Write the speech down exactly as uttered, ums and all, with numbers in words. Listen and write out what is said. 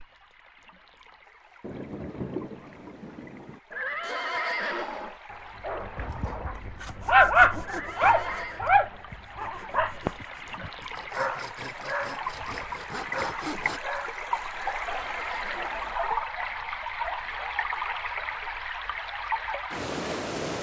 (no speech)